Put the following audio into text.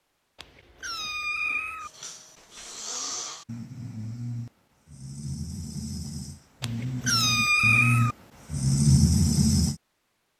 (no speech)